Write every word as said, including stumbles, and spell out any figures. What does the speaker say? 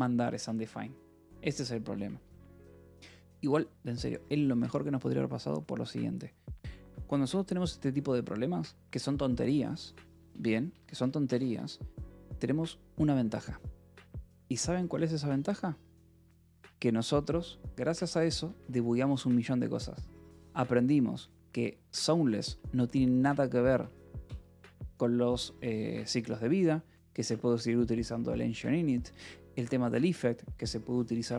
mandar es undefined. Ese es el problema. Igual, en serio, es lo mejor que nos podría haber pasado por lo siguiente. Cuando nosotros tenemos este tipo de problemas, que son tonterías, bien, que son tonterías, tenemos una ventaja. ¿Y saben cuál es esa ventaja? Que nosotros, gracias a eso, debugueamos un millón de cosas. Aprendimos que Soundless no tiene nada que ver con los eh, ciclos de vida, que se puede seguir utilizando el Engine Init, el tema del effect, que se puede utilizar